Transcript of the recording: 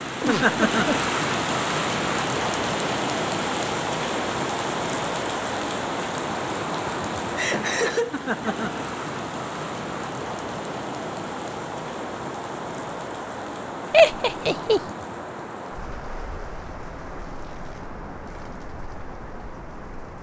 (no speech)